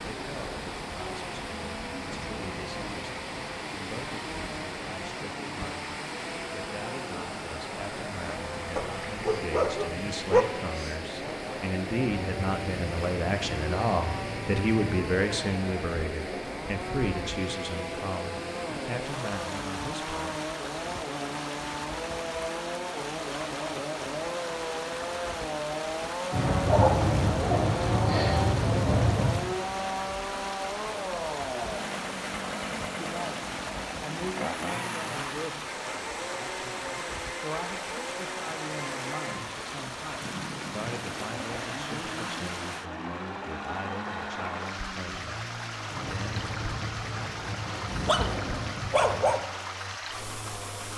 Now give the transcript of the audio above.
Slave commerce, and indeed had not been in the late action at all, that he would be very soon liberated and free to choose his own calling. Captain Mountain, on his part, started to find relationships between homeowners with Island and Child and